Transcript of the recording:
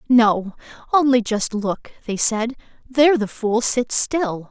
"No, only just look," they said. "There the fool sits still."